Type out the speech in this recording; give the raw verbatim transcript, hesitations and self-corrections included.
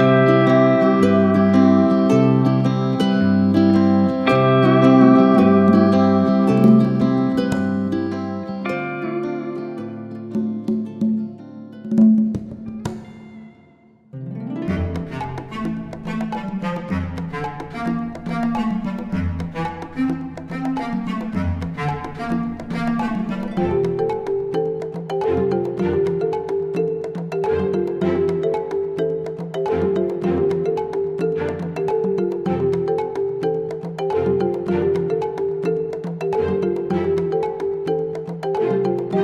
(no speech)